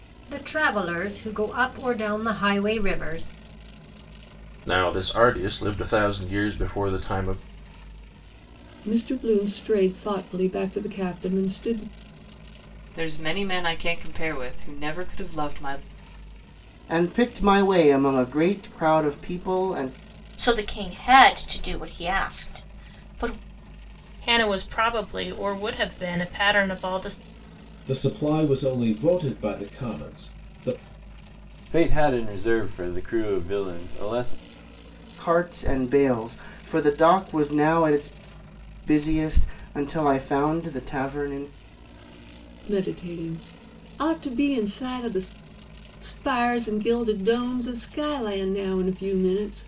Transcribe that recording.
The travelers who go up or down the highway rivers. Now this Ardius lived 1,000 years before the time of... Mr. Bloom strayed thoughtfully back to the captain and stood... There's many men I can't compare with who never could have loved my... And picked my way among a great crowd of people and... So the king had to do what he asked. But... Hannah was probably, or would have been, a pattern of all this... The supply was only voted by the commons. Fate had in reserve for the crew of villains a lesson. Carts and bales, for the dock was now at its busiest until I found the tavern in... Meditating. Ought to be inside of the spires and gilded domes of Skyland now in a few minutes.